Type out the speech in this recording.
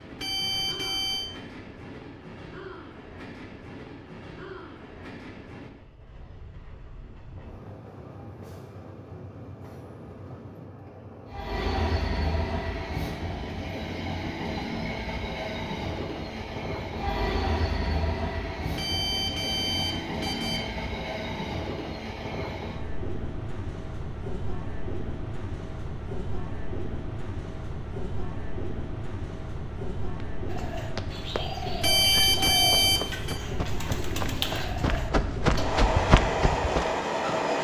(no speech)